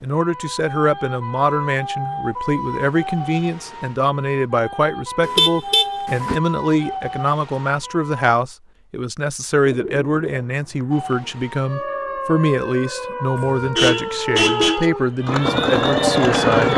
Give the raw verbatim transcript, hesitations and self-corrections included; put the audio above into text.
in order to set her up in a modern mansion, replete with every convenience and dominated by a quite respectable and eminently economical master of the house, it was necessary that Edward and Nancy Rufford should become, for me at least, no more than tragic shades. Paper, the news of Edward's suicide,